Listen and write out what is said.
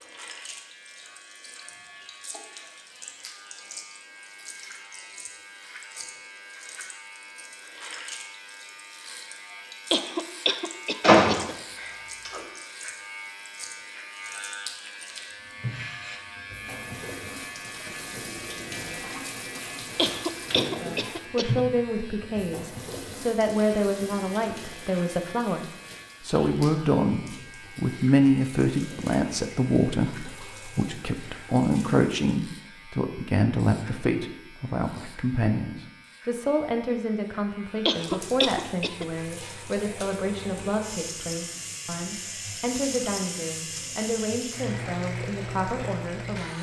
Were filled in with bouquets, so that where there was not a light, there was a flower. So we worked on with many a furtive glance at the water, which kept on encroaching till it began to lap the feet of our black companions. The soul enters into contemplation before that sanctuary, where the celebration of love takes place. Entered the dining room and arranged themselves in the proper order around